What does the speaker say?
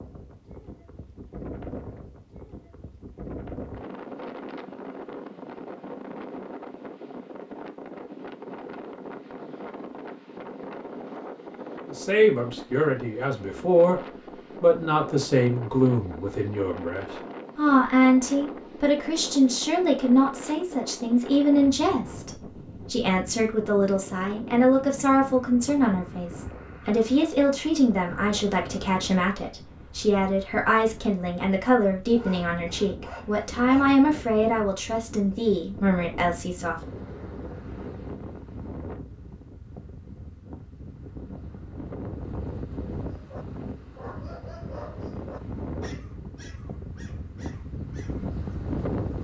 The same obscurity as before, but not the same gloom within your breast. Ah, Auntie, but a Christian surely could not say such things even in jest, she answered with a little sigh and a look of sorrowful concern on her face. And if he is ill-treating them, I should like to catch him at it, she added, her eyes kindling and the color deepening on her cheek. What time I am afraid I will trust in thee, murmured Elsie softly.